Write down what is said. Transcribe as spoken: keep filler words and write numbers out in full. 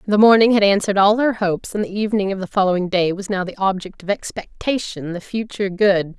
The morning had answered all her hopes, and the evening of the following day was now the object of expectation, the future good,